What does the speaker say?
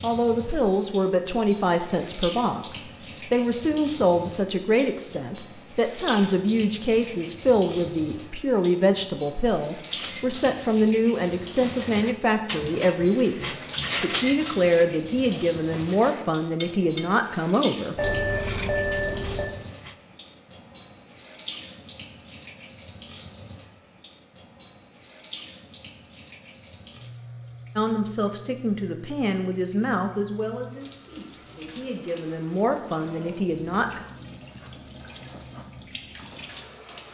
Although the pills were but 25 cents per box, they were soon sold to such a great extent that tons of huge cases filled with the purely vegetable pill were sent from the new and extensive manufactory every week. But he declared that he had given them more fun than if he had not come over. Found himself sticking to the pan with his mouth as well as his teeth. That he had given them more fun than if he had not